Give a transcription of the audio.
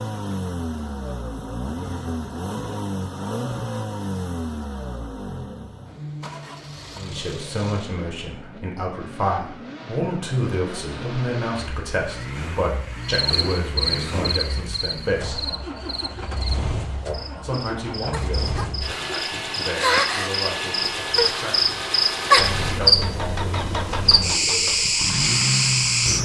He showed so much emotion in outward fire. One or two of the officers openly announced to protest, but checked the words when they saw Jackson's stern face. Sometimes he wanted to go. Today, he was like to